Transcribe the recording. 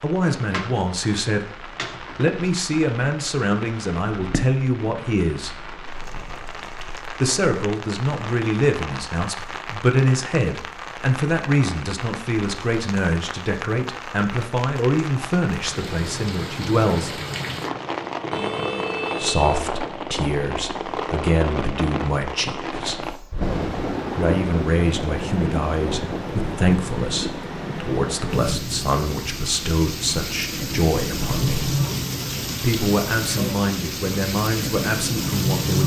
A wise man it was who said, "Let me see a man's surroundings and I will tell you what he is." The cerebral does not really live in his house, but in his head, and for that reason does not feel as great an urge to decorate, amplify, or even furnish the place in which he dwells. Soft tears again bedewed my cheeks, and I even raised my humid eyes with thankfulness towards the blessed sun which bestowed such joy upon me. People were absent-minded when their minds were absent from what they were